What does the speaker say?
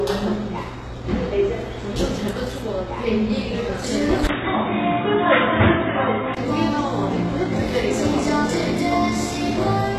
(no speech)